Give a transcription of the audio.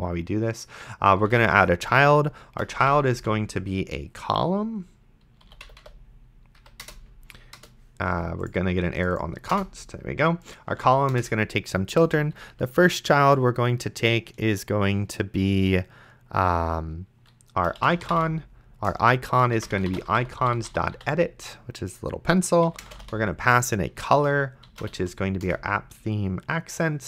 while we do this. We're going to add a child. Our child is going to be a column. We're going to get an error on the const. There we go. Our column is going to take some children. The first child we're going to take is going to be our icon. Our icon is going to be icons.edit, which is the little pencil. We're going to pass in a color, which is going to be our app theme accent.